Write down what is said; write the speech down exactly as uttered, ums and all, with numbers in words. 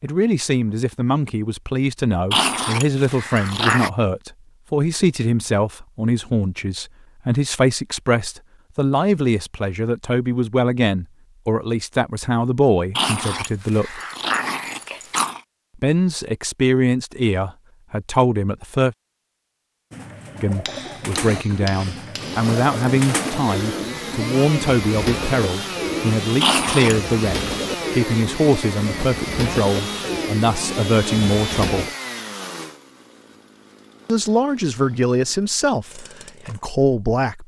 It really seemed as if the monkey was pleased to know that his little friend was not hurt, for he seated himself on his haunches, and his face expressed the liveliest pleasure that Toby was well again, or at least that was how the boy interpreted the look. Ben's experienced ear had told him that the first was breaking down, and without having time to warn Toby of his peril, he had leaped clear of the wreck, keeping his horses under perfect control and thus averting more trouble. As large as Virgilius himself, and coal black